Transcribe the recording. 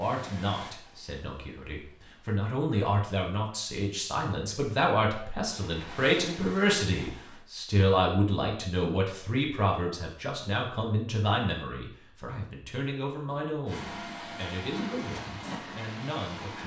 "Art not," said Don Quixote; "for not only art thou not sage Silence, but thou art pestilent Prate and Perversity. Still, I would like to know what 3 proverbs have just now come into thy memory, for I have been turning over mine own, and it is a good one, and none but true."